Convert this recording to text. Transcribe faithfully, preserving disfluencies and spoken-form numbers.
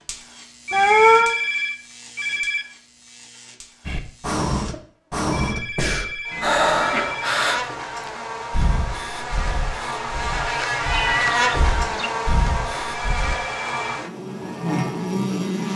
(no speech)